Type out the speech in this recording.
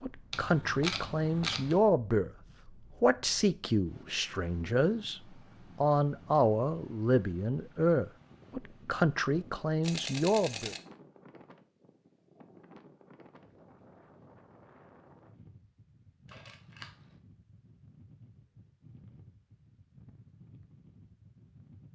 What country claims your birth? What seek you, strangers, on our Libyan earth? What country claims your birth?